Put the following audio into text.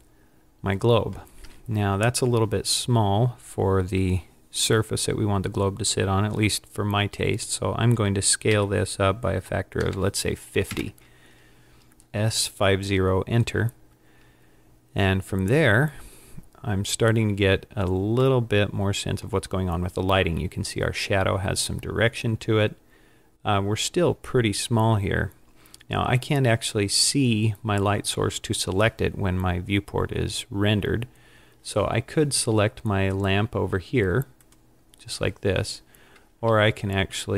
my globe. Now that's a little bit small for the surface that we want the globe to sit on, at least for my taste, so I'm going to scale this up by a factor of, let's say, 50. S50, enter. And from there, I'm starting to get a little bit more sense of what's going on with the lighting. You can see our shadow has some direction to it. We're still pretty small here. Now I can't actually see my light source to select it when my viewport is rendered. So I could select my lamp over here, just like this, or I can actually